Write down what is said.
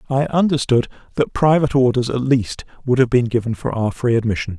I understood that private orders at least would have been given for our free admission.